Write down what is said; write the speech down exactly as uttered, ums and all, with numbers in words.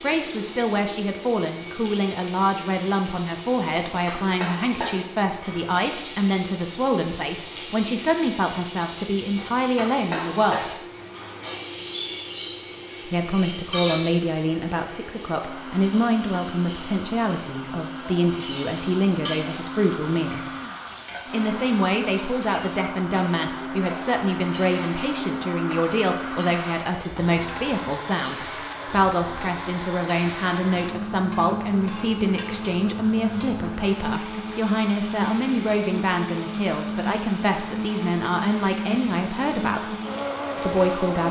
Grace was still where she had fallen, cooling a large red lump on her forehead by applying her handkerchief first to the eyes and then to the swollen place, when she suddenly felt herself to be entirely alone in the world. He had promised to call on Lady Eileen about six o'clock, and his mind dwelt on the potentialities of the interview as he lingered over his frugal meal. In the same way, they pulled out the deaf and dumb man, who had certainly been brave and patient during the ordeal, although he had uttered the most fearful sounds. Baldos pressed into Ravaine's hand a note of some bulk and received in exchange a mere slip of paper. Your Highness, there are many roving bands in the hills, but I confess that these men are unlike any I have heard about. The boy called out